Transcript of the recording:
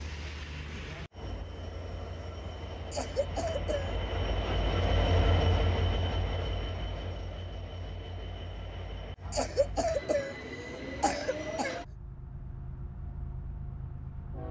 (no speech)